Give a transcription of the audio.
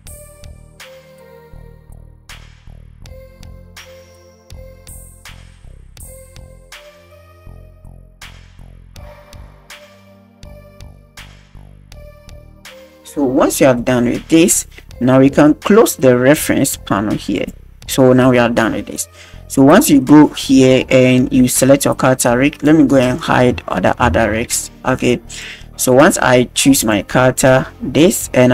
So once you are done with this, now we can close the reference panel here. So now we are done with this. So once you go here and you select your character rig, let me go and hide other rigs. Okay, so once I choose my character, this, and